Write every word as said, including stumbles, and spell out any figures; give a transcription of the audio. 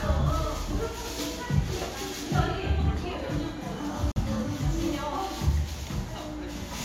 (no speech)